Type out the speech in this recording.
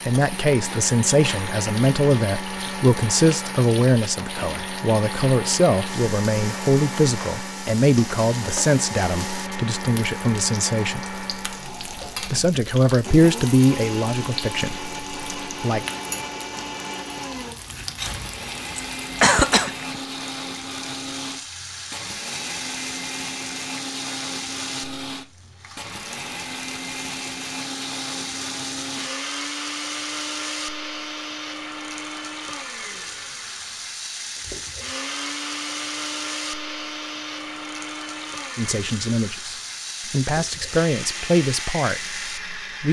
In that case, the sensation as a mental event will consist of awareness of the color, while the color itself will remain wholly physical and may be called the sense datum to distinguish it from the sensation. The subject, however, appears to be a logical fiction, like sensations and images. And past experience play this part.